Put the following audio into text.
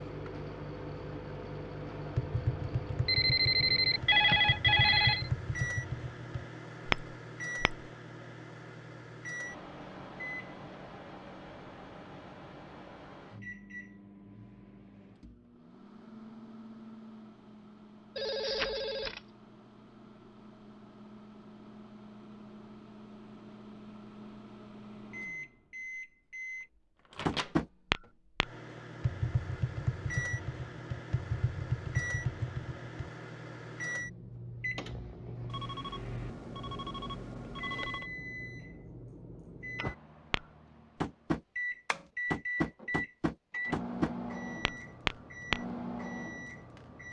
(no speech)